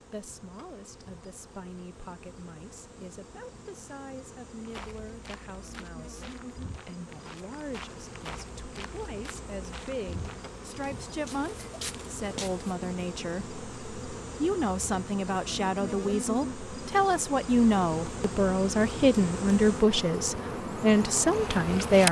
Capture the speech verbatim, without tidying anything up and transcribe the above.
The smallest of the spiny pocket mice is about the size of Nibbler the house mouse, and the largest is twice as big. Striped Chipmunk, said Old Mother Nature, you know something about Shadow the Weasel. Tell us what you know. The burrows are hidden under bushes, and sometimes they are